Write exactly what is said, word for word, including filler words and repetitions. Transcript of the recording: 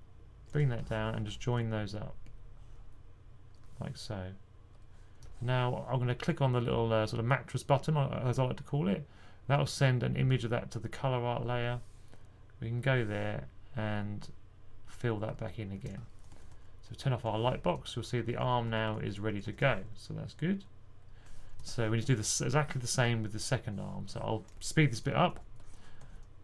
Bring that down and just join those up, like so. Now I'm going to click on the little uh, sort of mattress button, as I like to call it. That will send an image of that to the color art layer. We can go there and fill that back in again. So turn off our light box, you'll see the arm now is ready to go, so that's good. So we need to do this exactly the same with the second arm. So I'll speed this bit up.